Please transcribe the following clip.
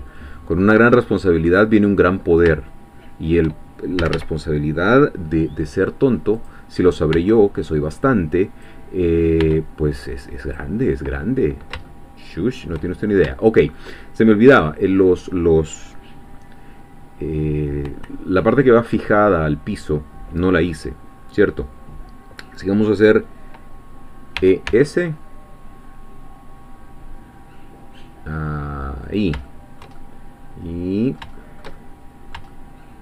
Con una gran responsabilidad viene un gran poder. Y la responsabilidad de ser tonto, si lo sabré yo, que soy bastante, pues es grande, es grande. Shush, no tiene usted ni idea. Ok, se me olvidaba, la parte que va fijada al piso, no la hice, ¿cierto? Así que vamos a hacer ES. Ahí. Y